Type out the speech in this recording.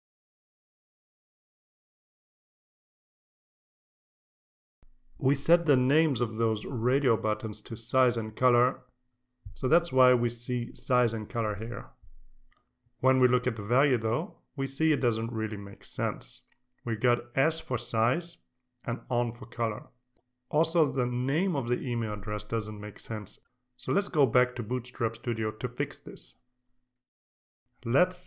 We set the names of those radio buttons to size and color, so that's why we see size and color here. When we look at the value though, we see it doesn't really make sense. We got S for size and ON for color. Also, the name of the email address doesn't make sense. So let's go back to Bootstrap Studio to fix this. Let's